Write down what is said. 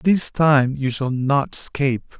This time you shall not escape.